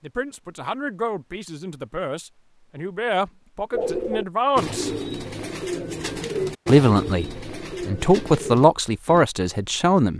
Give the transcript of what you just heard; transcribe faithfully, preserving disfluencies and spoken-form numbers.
The prince puts a hundred gold pieces into the purse, and Hubert pockets it in advance. Malevolently, and talk with the Locksley foresters had shown them